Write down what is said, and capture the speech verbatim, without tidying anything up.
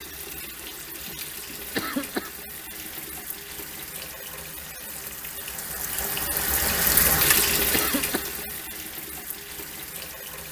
(no speech)